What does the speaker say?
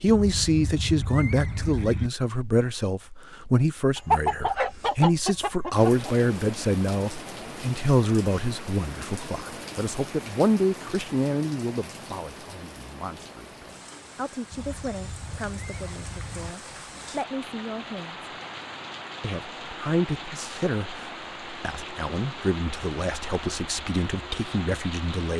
He only sees that she has gone back to the likeness of her better self when he first married her, and he sits for hours by her bedside now and tells her about his wonderful clock. Let us hope that one day Christianity will abolish all these monsters. I'll teach you this winter, promised the good Mr. Quirrell. Let me see your hands. I have time to consider, asked Alan, driven to the last helpless expedient of taking refuge in delay.